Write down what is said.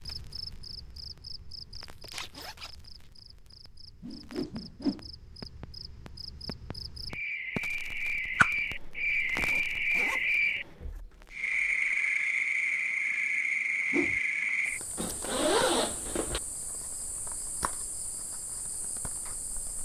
(no speech)